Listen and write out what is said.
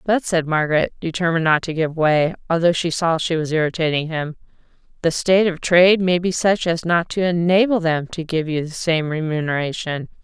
"But," said Margaret, determined not to give way, although she saw she was irritating him, "the state of trade may be such as not to enable them to give you the same remuneration."